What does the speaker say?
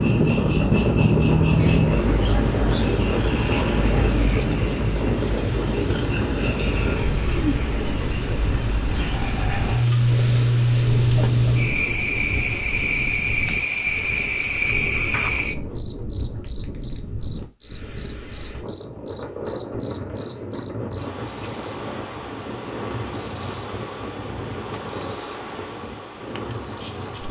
(no speech)